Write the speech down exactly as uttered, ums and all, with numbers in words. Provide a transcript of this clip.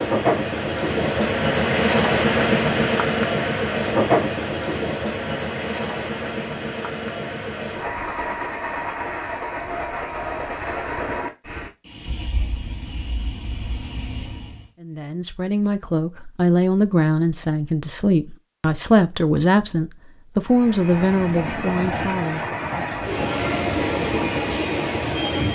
And then, spreading my cloak, I lay on the ground and sank into sleep. I slept, or was absent, the forms of the venerable blind father